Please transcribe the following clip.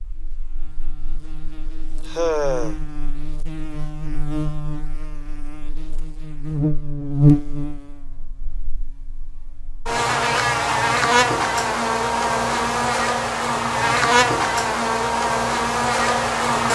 (no speech)